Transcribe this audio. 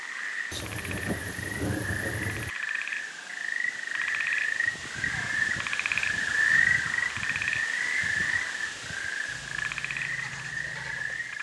(no speech)